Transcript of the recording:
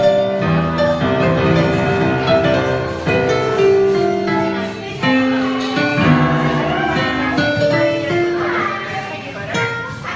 (no speech)